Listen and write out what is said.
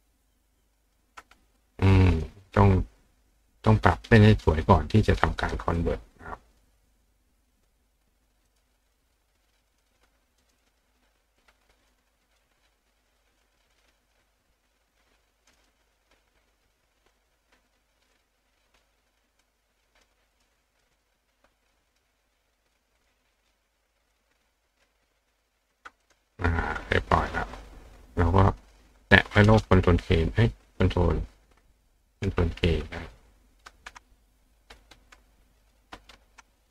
ต้องปรับเส้นให้สวยก่อนที่จะทำการคอนเวิร์ตนะครับเรียบร้อยแล้วเราก็แตะไว้โลกคอนโทรลเคคอนโทรลเคนะ